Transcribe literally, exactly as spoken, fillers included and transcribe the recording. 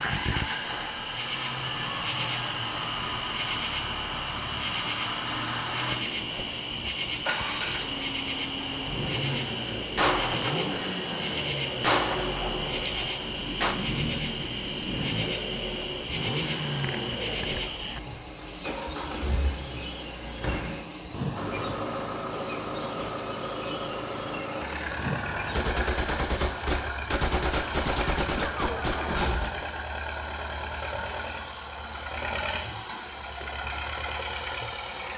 (no speech)